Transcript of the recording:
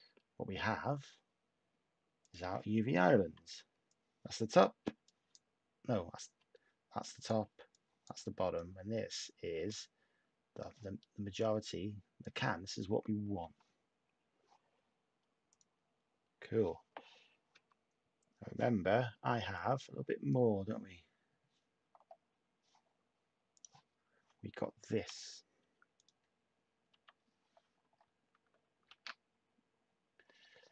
what we have is our UV islands. That's the top. No, that's the top. That's the bottom. And this is the majority, the can. This is what we want. Cool. Remember, I have a little bit more, don't we? We got this.